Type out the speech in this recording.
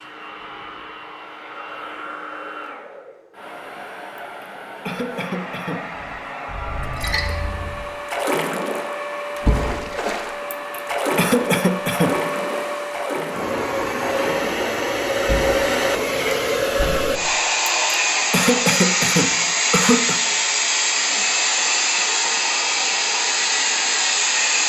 (no speech)